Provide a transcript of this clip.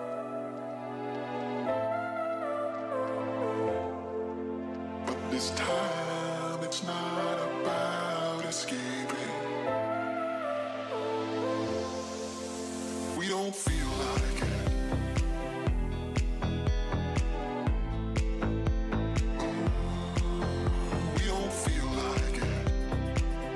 This time it's not about escaping. We don't feel like it.